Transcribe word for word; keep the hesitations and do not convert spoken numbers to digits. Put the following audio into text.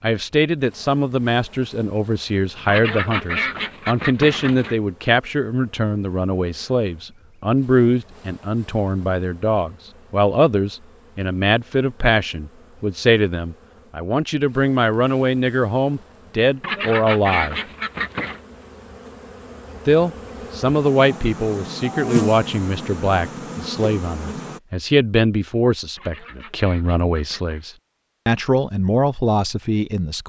I have stated that some of the masters and overseers hired the hunters on condition that they would capture and return the runaway slaves, unbruised and untorn by their dogs, while others, in a mad fit of passion, would say to them, "I want you to bring my runaway nigger home, dead or alive." Still, some of the white people were secretly watching Mister Black, the slave hunter, as he had been before suspected of killing runaway slaves. Natural and moral philosophy in the